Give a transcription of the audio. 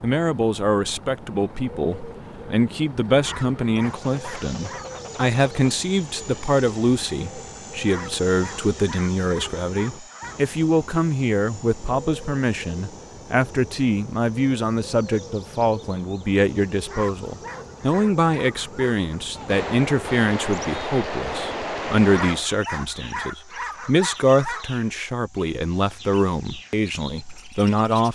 The Marrables are respectable people, and keep the best company in Clifton. I have conceived the part of Lucy, she observed with the demurest gravity. If you will come here, with Papa's permission, after tea, my views on the subject of Falkland will be at your disposal. Knowing by experience that interference would be hopeless under these circumstances, Miss Garth turned sharply and left the room, occasionally, though not often.